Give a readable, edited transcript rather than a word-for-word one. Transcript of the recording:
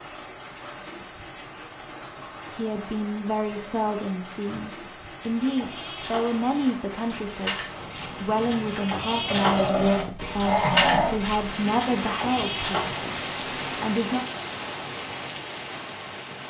He had been very seldom seen. Indeed, there were many of the country folks dwelling within half an hour's walk of the Park who had never beheld Pegasus, and did not